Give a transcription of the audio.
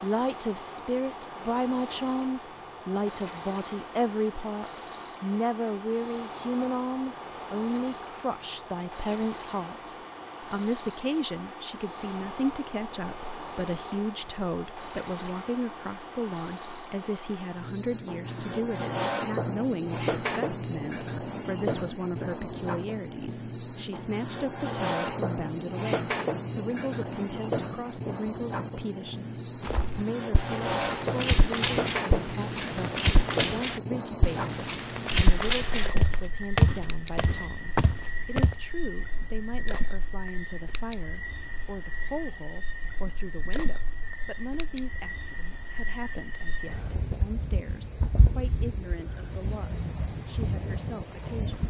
Light of spirit, by my charms, light of body, every part, never weary human arms, only crush thy parent's heart. On this occasion, she could see nothing to catch up but a huge toad that was walking across the lawn as if he had 100 years to do with it, not knowing what disgust meant, for this was one of her peculiarities. She snatched up the toad and bounded away. The wrinkles of contempt crossed the wrinkles of peevishness, made her feel full of wrinkles and attached but wanted to reach the baby, and the little princess was handed down by the tongs. It is true, they might let her fly into the fire, or the coal hole, or through the window, but none of these accidents had happened as yet. Downstairs, quite ignorant of the loss she had herself occasioned,